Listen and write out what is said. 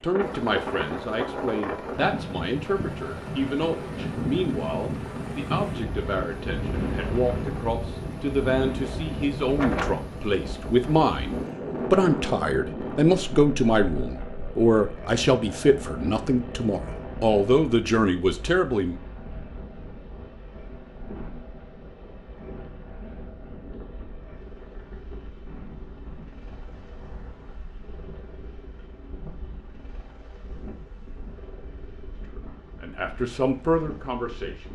Turning to my friends, I explained, "That's my interpreter, Ivanovich." Meanwhile, the object of our attention had walked across to the van to see his own trunk placed with mine. "But I'm tired. I must go to my room, or I shall be fit for nothing tomorrow." Although the journey was terribly after some further conversation,